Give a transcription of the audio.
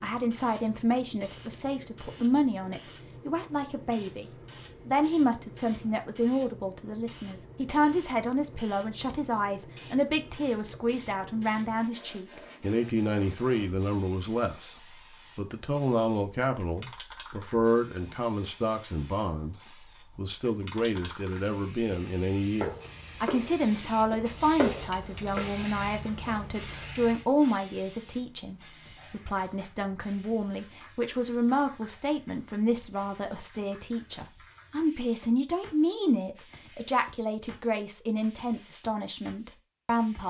I had inside information that it was safe to put the money on it. He wept like a baby. Then he muttered something that was inaudible to the listeners. He turned his head on his pillow and shut his eyes, and a big tear was squeezed out and ran down his cheek. In 1893, the number was less, but the total nominal capital, preferred and common stocks and bonds, was still the greatest it had ever been in any year. I consider Miss Harlowe the finest type of young woman I have encountered during all my years of teaching, replied Miss Duncan warmly, which was a remarkable statement from this rather austere teacher. Anne Pierson, you don't mean it, ejaculated Grace in intense astonishment. Grandpa,